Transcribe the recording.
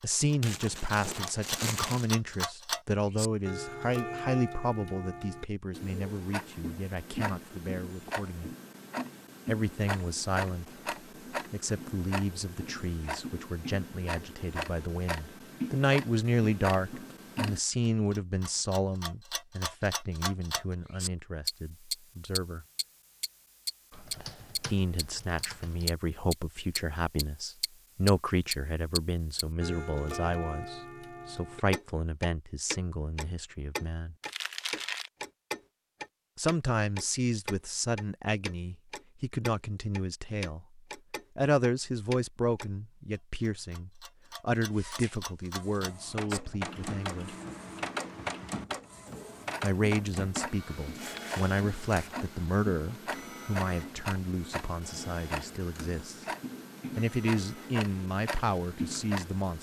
A scene has just passed of such uncommon interest that although it is highly probable that these papers may never reach you, yet I cannot forbear recording it. Everything was silent, except the leaves of the trees, which were gently agitated by the wind. The night was nearly dark, and the scene would have been solemn and affecting even to an uninterested observer. The fiend had snatched from me every hope of future happiness. No creature had ever been so miserable as I was. So frightful an event is single in the history of man. Sometimes, seized with sudden agony, he could not continue his tale. At others, his voice broken, yet piercing, uttered with difficulty the words so replete with anguish. My rage is unspeakable when I reflect that the murderer, whom I have turned loose upon society, still exists, and if it is in my power to seize the monster